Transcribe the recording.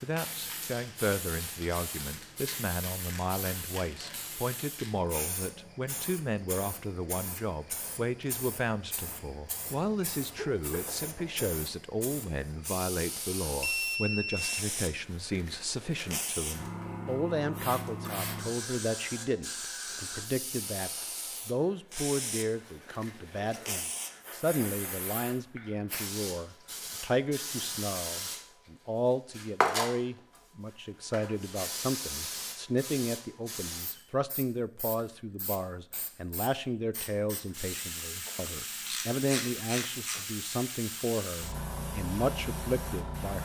Without going further into the argument, this man on the Mile End Waste pointed the moral that when two men were after the one job, wages were bound to fall. While this is true, it simply shows that all men violate the law when the justification seems sufficient to them. Old Aunt Cockletop told her that she didn't, and predicted that those poor dears would come to bad ends. Suddenly the lions began to roar, the tigers to snarl, and all to get very much excited about something, sniffing at the openings, thrusting their paws through the bars, and lashing their tails impatiently at her, evidently anxious to do something for her, and much afflicted by